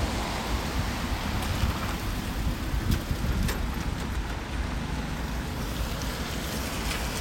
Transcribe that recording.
(no speech)